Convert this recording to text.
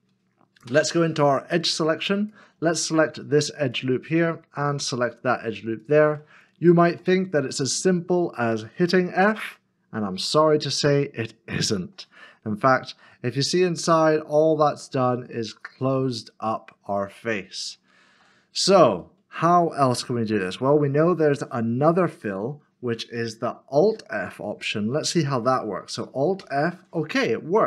Let's go into our edge selection. Let's select this edge loop here and select that edge loop there. You might think that it's as simple as hitting F, and I'm sorry to say it isn't. In fact, if you see inside, all that's done is closed up our face. So how else can we do this? Well, we know there's another fill, which is the Alt F option. Let's see how that works. So Alt F, okay, it works.